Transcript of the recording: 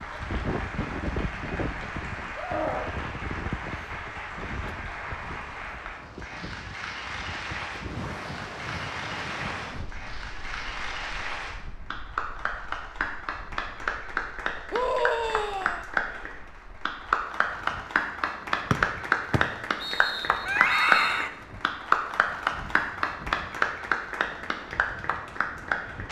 (no speech)